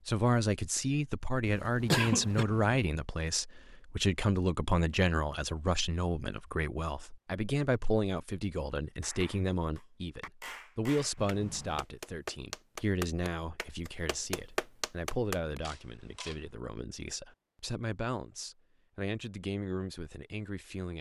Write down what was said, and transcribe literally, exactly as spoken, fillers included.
So far as I could see, the party had already gained some notoriety in the place, which had come to look upon the general as a Russian nobleman of great wealth. I began by pulling out fifty gulden and staking them on even. The wheel spun and stopped at thirteen. Here it is now, if you care to see it. And I pulled it out of the document and exhibited the Roman Zisa. Set my balance, and I entered the gaming rooms with an angry feeling